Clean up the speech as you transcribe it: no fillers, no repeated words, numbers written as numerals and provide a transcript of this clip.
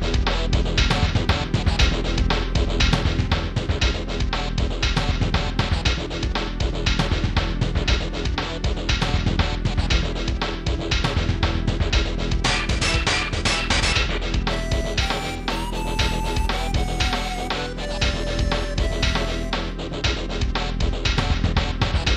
(no speech)